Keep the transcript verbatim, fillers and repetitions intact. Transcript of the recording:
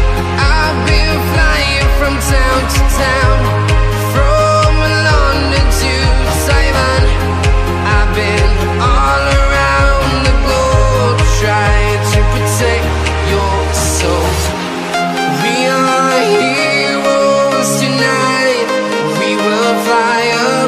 I've been flying from town to town, from London to Taiwan. I've been all around the globe trying to protect your soul. We are heroes tonight. We will fly up